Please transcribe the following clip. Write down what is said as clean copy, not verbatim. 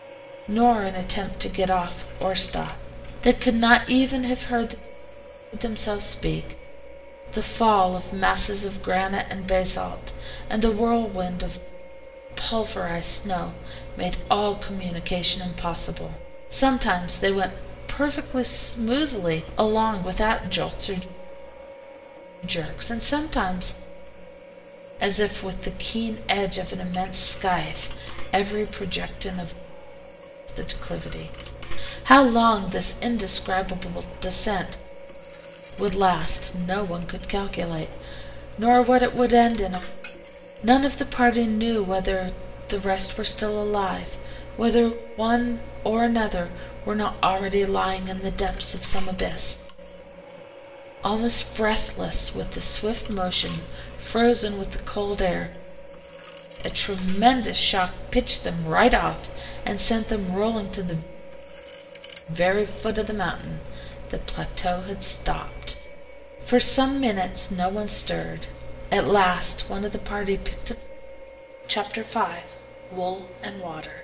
nor an attempt to get off or stop. They could not even have heard themselves speak. The fall of masses of granite and basalt, and the whirlwind of pulverized snow, made all communication impossible. Sometimes they went perfectly smoothly along without jolts or jerks, and sometimes, as if with the keen edge of an immense scythe, every projection of the declivity. How long this indescribable descent would last, no one could calculate, nor what it would end in. None of the party knew whether the rest were still alive, whether one or another were not already lying in the depths of some abyss. Almost breathless with the swift motion, frozen with the cold air, a tremendous shock pitched them right off and sent them rolling to the very foot of the mountain. The plateau had stopped. For some minutes no one stirred. At last one of the party picked up Chapter 5, Wool and Water.